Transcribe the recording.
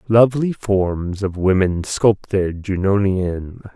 Lovely forms of women sculpt their Junonian